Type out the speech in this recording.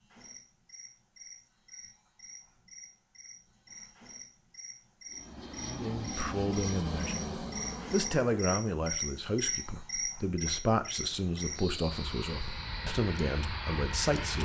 Probing and measuring. This telegram he left with his housekeeper to be dispatched as soon as the post office was open. Left him again and went sightseeing